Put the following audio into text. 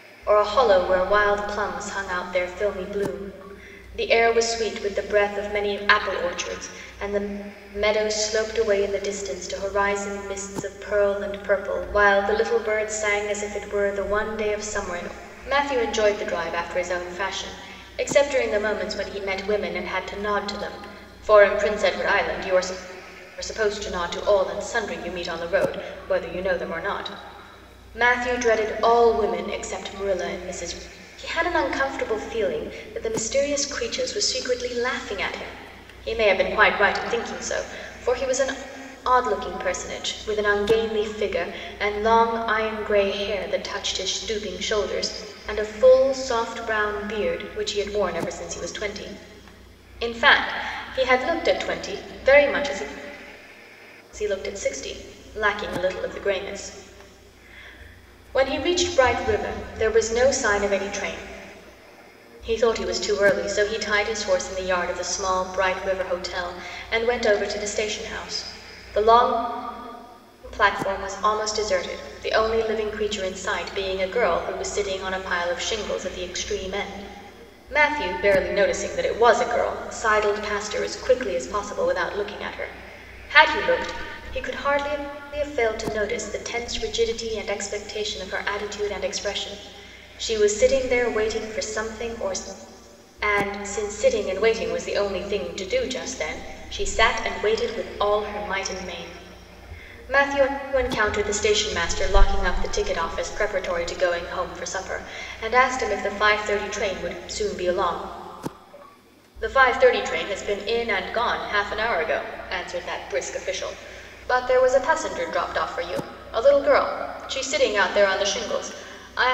or a hollow where wild plums hung out their filmy bloom. The air was sweet with the breath of many apple orchards, and the meadows sloped away in the distance to horizon mists of pearl and purple, while the little birds sang as if it were the one day of summer. Matthew enjoyed the drive after his own fashion, except during the moments when he met women and had to nod to them, for in Prince Edward Island you are supposed to nod to all and sundry you meet on the road, whether you know them or not. Matthew dreaded all women except Marilla and Mrs. He had an uncomfortable feeling that the mysterious creatures were secretly laughing at him. He may have been quite right in thinking so, for he was an odd-looking personage, with an ungainly figure and long iron-gray hair that touched his stooping shoulders, and a full, soft brown beard which he had worn ever since he was 20. In fact, he had looked at 20 very much as he looked at 60, lacking a little of the grayness. When he reached Bright River, there was no sign of any train. He thought he was too early, so he tied his horse in the yard of the small Bright River Hotel and went over to the station house. The long platform was almost deserted, the only living creature in sight being a girl who was sitting on a pile of shingles at the extreme end. Matthew, barely noticing that it was a girl, sidled past her as quickly as possible without looking at her. Had he looked, he could hardly have failed to notice the tense rigidity and expectation of her attitude and expression. She was sitting there waiting for something and since sitting and waiting was the only thing to do just then, she sat and waited with all her might and main. Matthew encountered the station master locking up the ticket office preparatory to going home for supper, and asked him if the 5:30 train would soon be along. "The 5:30 train has been in and gone half an hour ago," answered that brisk official. "But there was a passenger dropped off for you, a little girl. She's sitting out there on the shingles.